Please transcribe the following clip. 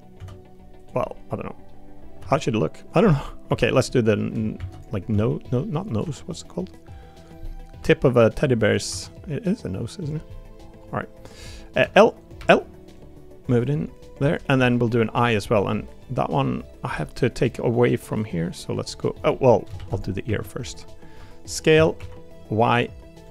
Well, I don't know. How should it look? I don't know. Okay, let's do the like not nose. What's it called? Tip of a teddy bear's. It is a nose, isn't it? All right. L. Move it in there, and then we'll do an eye as well. And that one I have to take away from here. So let's go. Oh well, I'll do the ear first. Scale Y.